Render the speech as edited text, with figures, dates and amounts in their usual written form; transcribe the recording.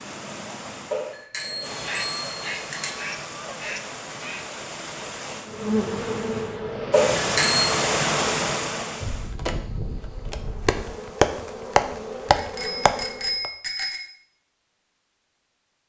(no speech)